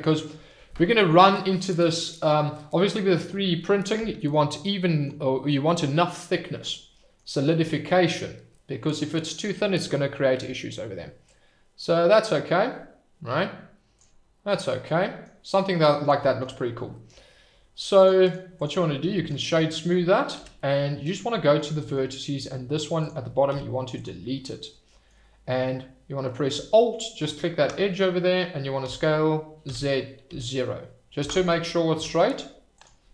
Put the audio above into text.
because we're going to run into this. Obviously, with 3D printing, you want enough thickness, solidification, because if it's too thin, it's going to create issues over there. So that's okay, right? That's okay. Something like that looks pretty cool. So what you want to do, you can shade smooth that, and you just want to go to the vertices, and this one at the bottom, you want to delete it. And you want to press Alt, just click that edge over there, and you want to scale Z0, just to make sure it's straight.